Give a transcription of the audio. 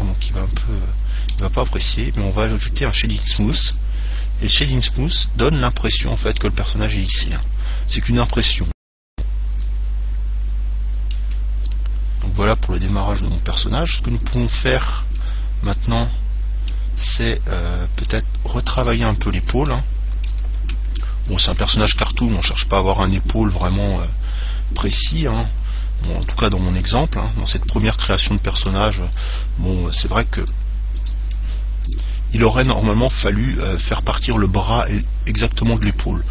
donc il va pas apprécier, mais on va ajouter un shading smooth, et le shading smooth donne l'impression en fait que le personnage est lissé. C'est qu'une impression. Donc voilà pour le démarrage de mon personnage. Ce que nous pouvons faire maintenant, c'est peut-être retravailler un peu l'épaule. Bon, c'est un personnage cartoon, on ne cherche pas à avoir un épaule vraiment précis. Bon, en tout cas dans mon exemple, dans cette première création de personnage, bon, c'est vrai que il aurait normalement fallu faire partir le bras exactement de l'épaule.